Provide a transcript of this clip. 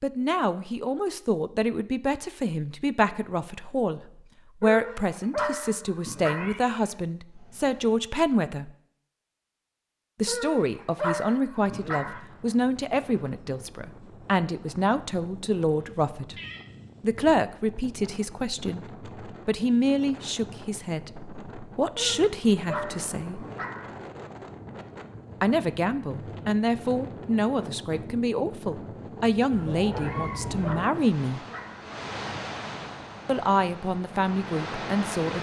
But now he almost thought that it would be better for him to be back at Rufford Hall, where at present his sister was staying with her husband, Sir George Penwether. The story of his unrequited love was known to everyone at Dillsborough, and it was now told to Lord Rufford. The clerk repeated his question, but he merely shook his head. What should he have to say? I never gamble, and therefore no other scrape can be awful. A young lady wants to marry me. Eye upon the family group and saw the